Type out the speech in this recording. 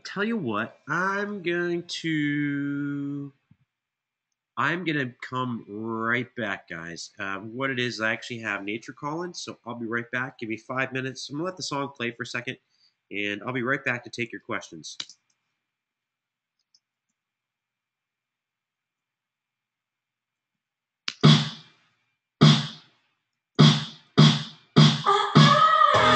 Tell you what, I'm gonna come right back, guys. What it is, I actually have nature calling, so I'll be right back. Give me 5 minutes. I'm gonna let the song play for a second, and I'll be right back to take your questions.